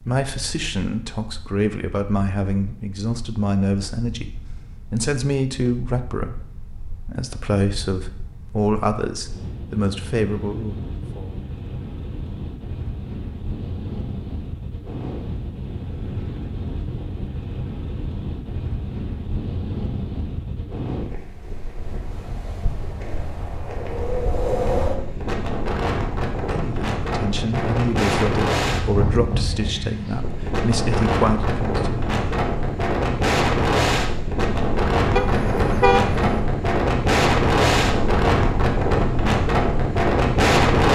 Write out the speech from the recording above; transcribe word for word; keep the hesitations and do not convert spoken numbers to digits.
My physician talks gravely about my having exhausted my nervous energy and sends me to Ratborough as the place of all others, the most favourable for. Attention, a needle threaded or a dropped stitch taken up. Miss Etty quietly comes to her.